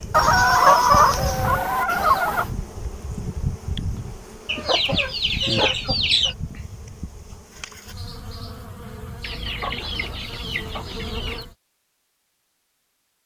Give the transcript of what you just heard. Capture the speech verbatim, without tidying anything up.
(no speech)